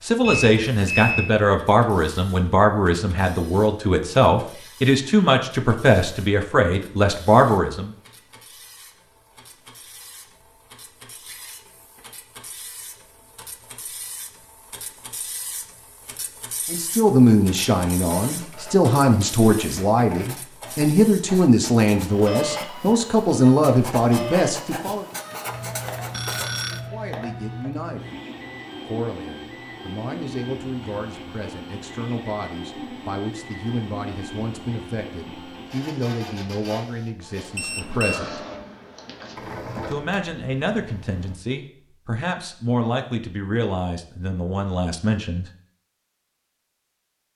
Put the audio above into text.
Civilization has got the better of barbarism when barbarism had the world to itself. It is too much to profess to be afraid lest barbarism And still the moon is shining on, still Hymen's torch is lighted, and hitherto in this land of the West, most couples in love have thought it best to follow quietly get united. Correlated, the mind is able to regard as present external bodies by which the human body has once been affected, even though they be no longer in existence or present. To imagine another contingency, perhaps more likely to be realized than the one last mentioned,